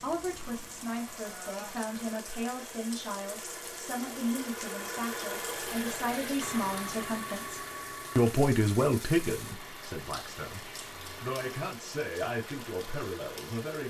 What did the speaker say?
Oliver Twist's 9th birthday found him a pale, thin child, somewhat diminutive in stature, and decidedly small in circumference. Your point is well taken, said Blackstone. Though I can't say I think your parallels are very